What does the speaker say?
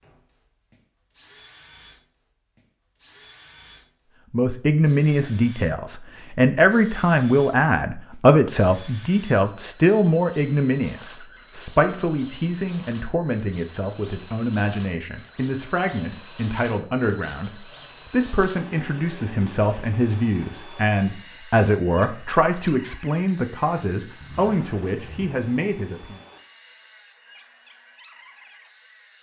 most ignominious details, and every time will add, of itself, details still more ignominious, spitefully teasing and tormenting itself with its own imagination. In this fragment, entitled Underground, this person introduces himself and his views, and, as it were, tries to explain the causes owing to which he has made his appearance.